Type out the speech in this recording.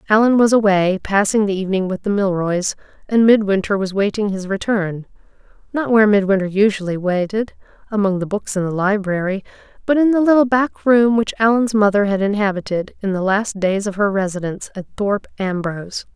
Alan was away, passing the evening with the Milroys, and Midwinter was waiting his return. Not where Midwinter usually waited, among the books in the library, but in the little back room which Alan's mother had inhabited in the last days of her residence at Thorpe Ambrose.